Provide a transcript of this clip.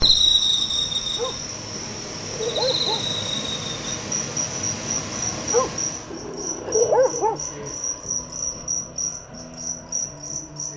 (no speech)